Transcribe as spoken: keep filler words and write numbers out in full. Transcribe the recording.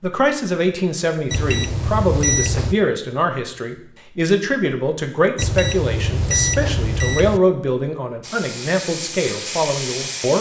The crisis of eighteen seventy-three, probably the severest in our history, is attributable to great speculation, especially to railroad building on an unexampled scale following the war,